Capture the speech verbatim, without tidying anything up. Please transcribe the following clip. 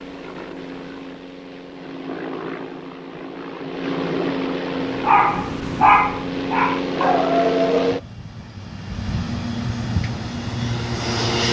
(no speech)